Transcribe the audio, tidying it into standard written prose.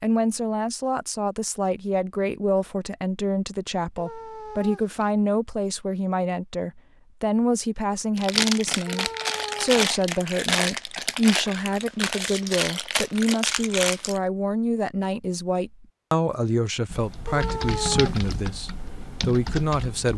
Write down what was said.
And when Sir Launcelot saw this light, he had great will for to enter into the chapel, but he could find no place where he might enter. Then was he passing heavy and dismayed. Sir, said the hurt knight, you shall have it with a good will, but ye must beware, for I warn you that night is white. Now Alyosha felt practically certain of this, though he could not have said